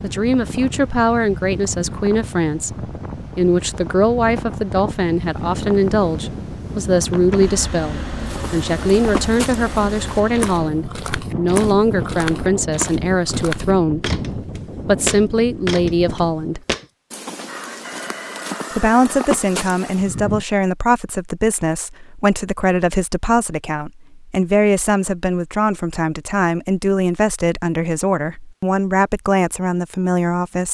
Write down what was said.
The dream of future power and greatness as Queen of France, in which the girl wife of the Dauphin had often indulged, was thus rudely dispelled, and Jacqueline returned to her father's court in Holland, no longer crowned princess and heiress to a throne, but simply Lady of Holland. The balance of this income and his double share in the profits of the business went to the credit of his deposit account, and various sums have been withdrawn from time to time and duly invested under his order. One rapid glance around the familiar office